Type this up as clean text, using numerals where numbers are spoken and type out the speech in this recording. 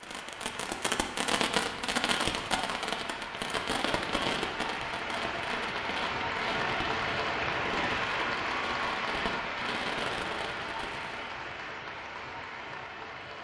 (no speech)